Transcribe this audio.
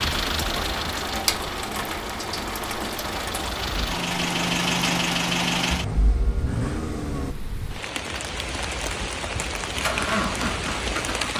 (no speech)